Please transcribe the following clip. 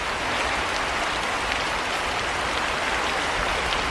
(no speech)